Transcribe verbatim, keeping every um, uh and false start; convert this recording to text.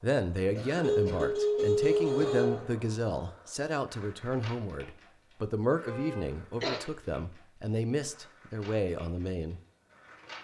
Then they again embarked, and taking with them the gazelle, set out to return homeward. But the murk of evening overtook them, and they missed their way on the main.